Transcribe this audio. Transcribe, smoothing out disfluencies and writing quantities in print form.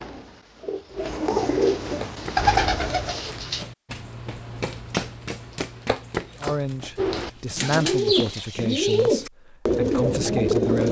Orange dismantled the fortifications and confiscated the